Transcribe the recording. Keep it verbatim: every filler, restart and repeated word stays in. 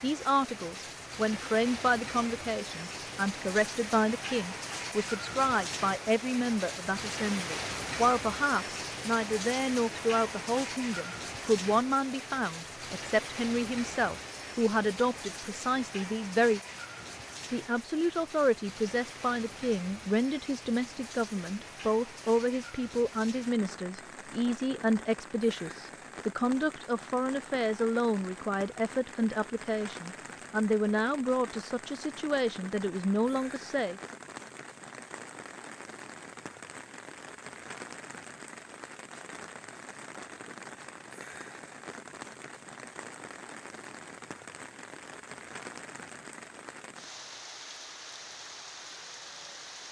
These articles, when framed by the Convocation and corrected by the King, were subscribed by every member of that assembly, while perhaps neither there nor throughout the whole kingdom could one man be found, except Henry himself, who had adopted precisely these very... The absolute authority possessed by the King rendered his domestic government, both over his people and his ministers, easy and expeditious. The conduct of foreign affairs alone required effort and application, and they were now brought to such a situation that it was no longer safe